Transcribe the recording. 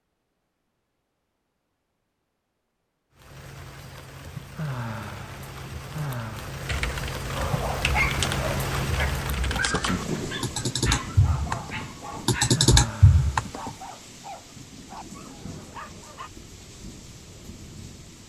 (no speech)